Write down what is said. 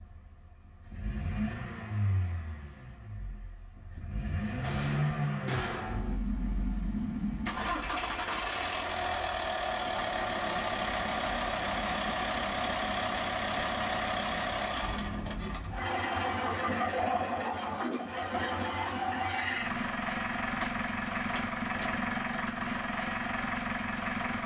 (no speech)